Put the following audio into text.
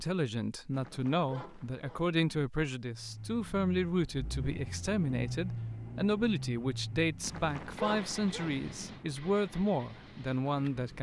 intelligent not to know that according to a prejudice too firmly rooted to be exterminated, a nobility which dates back 5 centuries is worth more than one that can